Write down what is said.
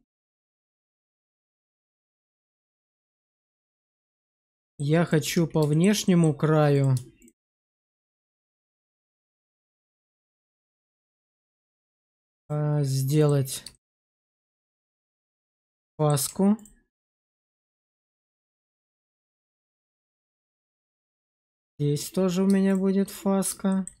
Я хочу по внешнему краю. Сделать паску. Здесь тоже у меня будет фаска.